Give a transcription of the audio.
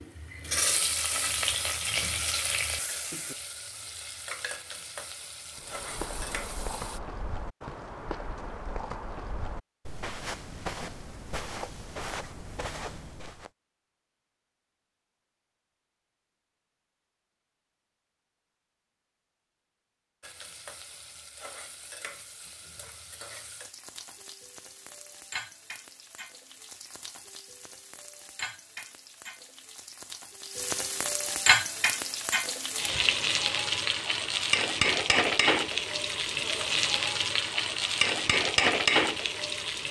(no speech)